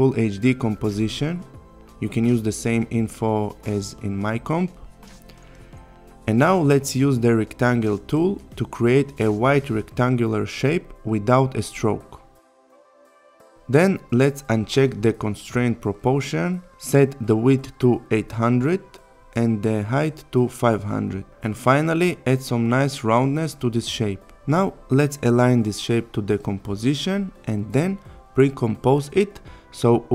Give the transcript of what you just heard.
Full HD composition. You can use the same info as in my comp. And now let's use the rectangle tool to create a white rectangular shape without a stroke. Then let's uncheck the constraint proportion, set the width to 800 and the height to 500. And finally add some nice roundness to this shape. Now let's align this shape to the composition and then pre-compose it so